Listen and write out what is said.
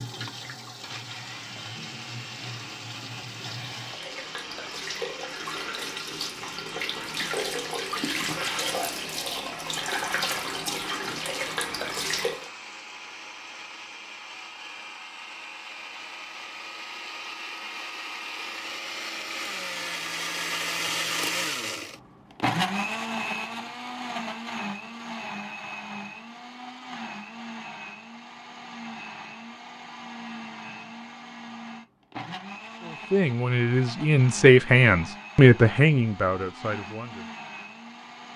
Thing when it is in safe hands. I mean, at the hanging bout outside of London.